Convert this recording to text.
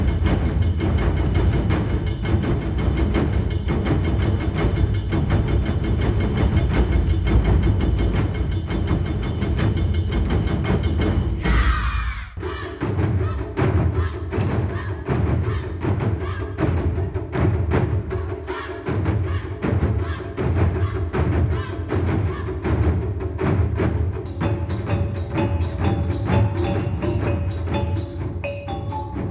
(no speech)